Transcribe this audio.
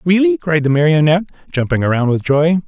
Really? Cried the marionette, jumping around with joy.